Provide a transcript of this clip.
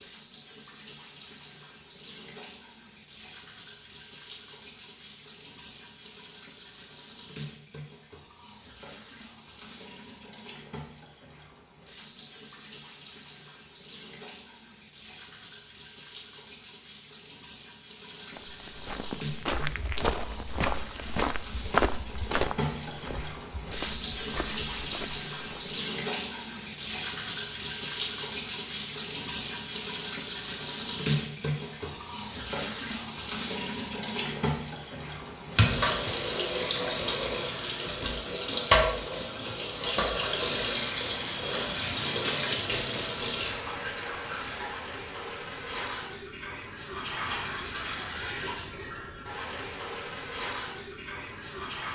(no speech)